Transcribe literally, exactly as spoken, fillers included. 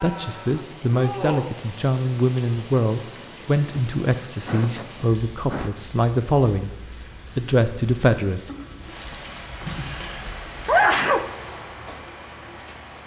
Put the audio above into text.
Duchesses, the most delicate and charming women in the world, went into ecstasies over couplets like the following, addressed to the Federate.